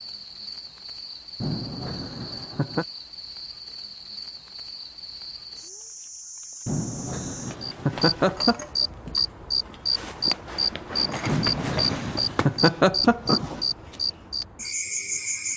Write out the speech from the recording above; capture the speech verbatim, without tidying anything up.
(no speech)